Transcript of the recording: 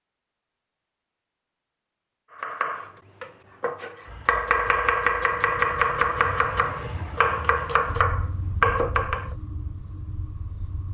(no speech)